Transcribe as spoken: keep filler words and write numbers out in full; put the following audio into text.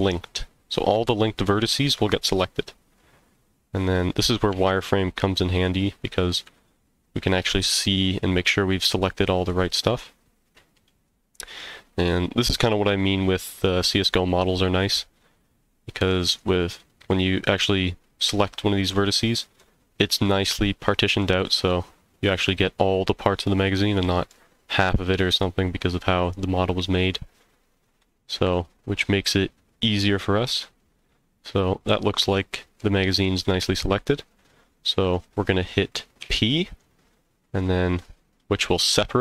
linked. So all the linked vertices will get selected. And then this is where wireframe comes in handy, because we can actually see and make sure we've selected all the right stuff. And this is kind of what I mean with the uh, C S G O models are nice, because with when you actually select one of these vertices, it's nicely partitioned out, so you actually get all the parts of the magazine and not half of it or something because of how the model was made. So, which makes it easier for us. So that looks like the magazine's nicely selected. So we're going to hit P, and then which will separate